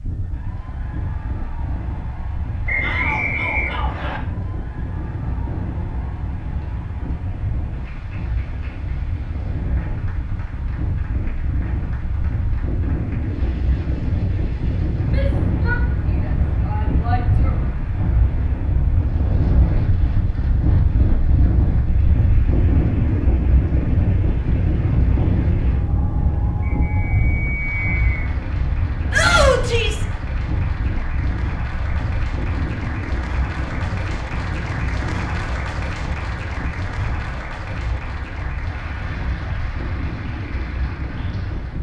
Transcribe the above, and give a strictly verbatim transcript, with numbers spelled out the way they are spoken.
(no speech)